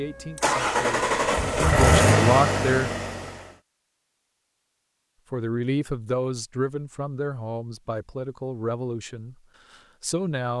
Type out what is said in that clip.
18th century English locked there for the relief of those driven from their homes by political revolution. So now